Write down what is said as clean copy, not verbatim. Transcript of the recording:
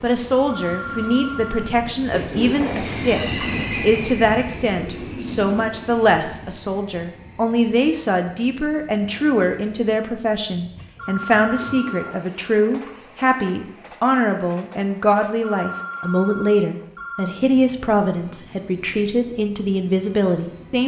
But a soldier who needs the protection of even a stick is to that extent so much the less a soldier. Only they saw deeper and truer into their profession and found the secret of a true, happy, honorable, and godly life. A moment later, that hideous providence had retreated into the invisibility.